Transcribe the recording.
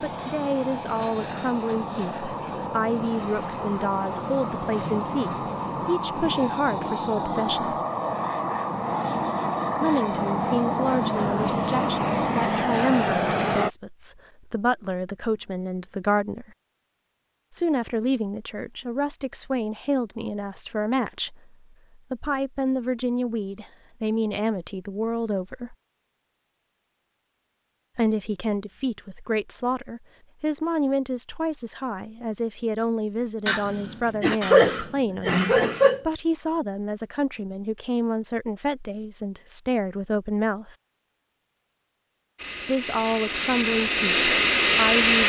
But today it is all at crumbling heap. Ivy, rooks, and daws hold the place in fee, each pushing hard for sole possession. Leamington seems largely under subjection to that triumvirate of despots, the butler, the coachman, and the gardener. Soon after leaving the church, a rustic swain hailed me and asked for a match. The pipe and the Virginia weed, they mean amity the world over. And if he can defeat with great slaughter, his monument is twice as high as if he had only visited on his brother man that plain but he saw them as a countryman who came on certain fete days and stared with open mouth. It is all a crumbling heap. Ivy,